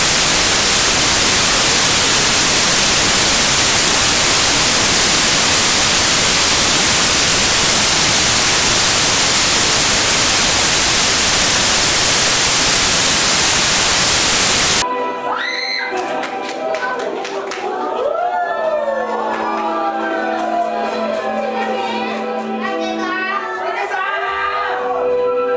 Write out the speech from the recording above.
(no speech)